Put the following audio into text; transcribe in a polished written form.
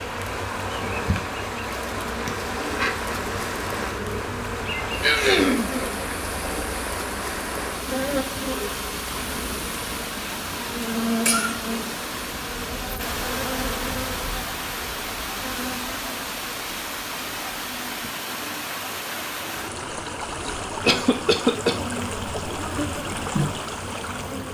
(no speech)